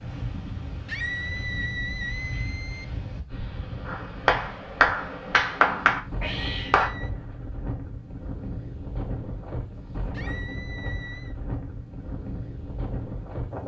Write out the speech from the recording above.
(no speech)